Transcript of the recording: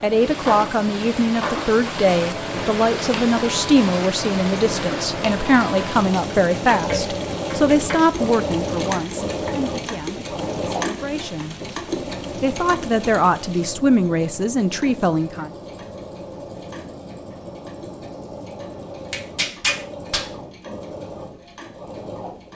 At 8 o'clock on the evening of the third day, the lights of another steamer were seen in the distance, and apparently coming up very fast. So they stopped working for once, and began a quiet celebration. They thought that there ought to be swimming races and tree-felling contests.